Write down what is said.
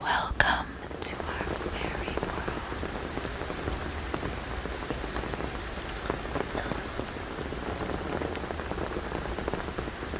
Welcome to our fairy world.